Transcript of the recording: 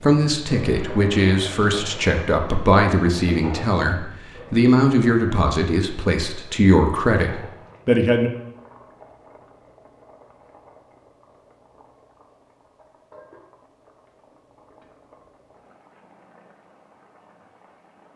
From this ticket, which is first checked up by the receiving teller, the amount of your deposit is placed to your credit. Betty had